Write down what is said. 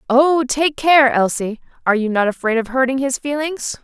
Oh, take care, Elsie. Are you not afraid of hurting his feelings?